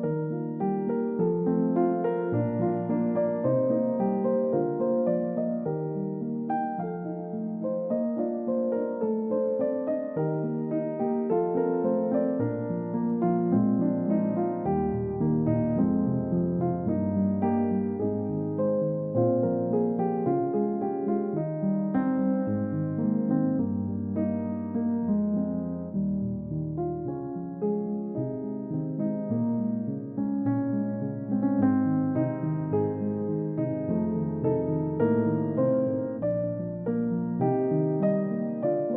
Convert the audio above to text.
(no speech)